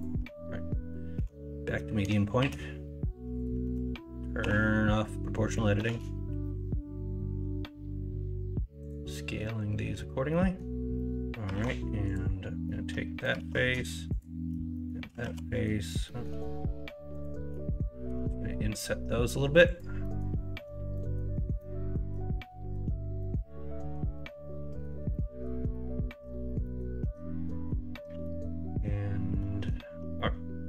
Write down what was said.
Right. Back to median point. Turn off proportional editing. Scaling these accordingly. All right, and I'm going to take that face and that face. I'm going to inset those a little bit.